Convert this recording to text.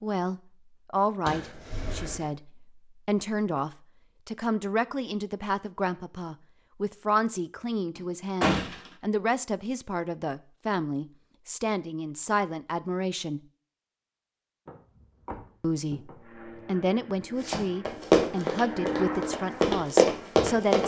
"Well, all right," she said, and turned off, to come directly into the path of Grandpapa, with Phronsie clinging to his hand, and the rest of his part of the family standing in silent admiration. Boozy. And then it went to a tree and hugged it with its front paws, so that its